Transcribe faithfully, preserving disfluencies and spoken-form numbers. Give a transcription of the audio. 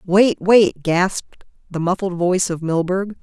"Wait, wait!" gasped the muffled voice of Milburgh.